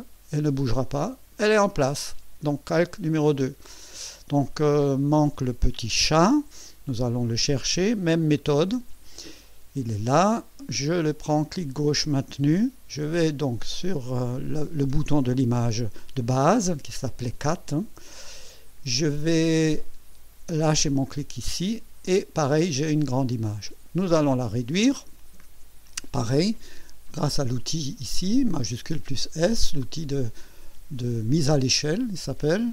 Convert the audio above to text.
elle ne bougera pas, elle est en place. Donc calque numéro 2. Donc manque le petit chat, nous allons le chercher, même méthode. Il est là, je le prends, clic gauche maintenu, je vais donc sur le bouton de l'image de base qui s'appelait 4. Je vais lâcher mon clic ici et pareil, j'ai une grande image. Nous allons la réduire, pareil, grâce à l'outil ici, majuscule plus S, l'outil de mise à l'échelle, il s'appelle.